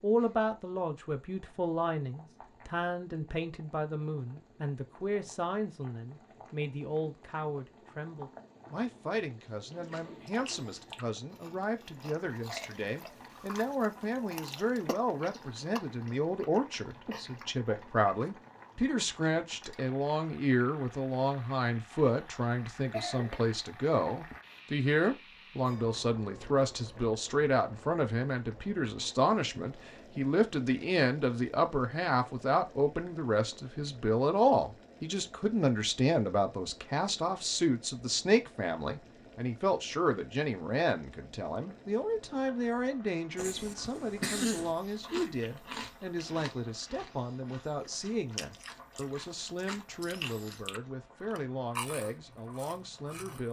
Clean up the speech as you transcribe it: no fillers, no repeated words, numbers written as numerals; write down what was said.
All about the lodge were beautiful linings, tanned and painted by the moon, and the queer signs on them made the old coward tremble. My fighting cousin and my handsomest cousin arrived together yesterday, and now our family is very well represented in the old orchard, said Chebec proudly. Peter scratched a long ear with a long hind foot, trying to think of some place to go. Do you hear? Longbill suddenly thrust his bill straight out in front of him, and to Peter's astonishment, he lifted the end of the upper half without opening the rest of his bill at all. He just couldn't understand about those cast-off suits of the snake family, and he felt sure that Jenny Wren could tell him. The only time they are in danger is when somebody comes along as you did, and is likely to step on them without seeing them. There was a slim, trim little bird with fairly long legs, a long, slender bill,